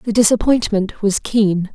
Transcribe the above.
The disappointment was keen.